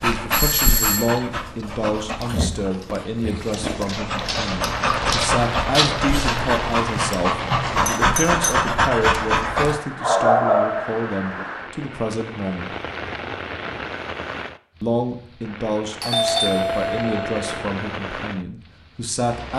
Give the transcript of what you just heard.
The afflictions were long indulged undisturbed by any address from her companion, who sat as deep in thought as herself. The appearance of the carriage was the first thing to startle and recall them to the present moment. Long indulged undisturbed by any address from her companion, who sat